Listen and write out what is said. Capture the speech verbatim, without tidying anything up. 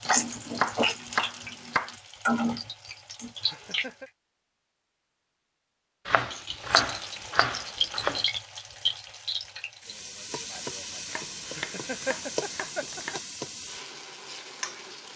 (no speech)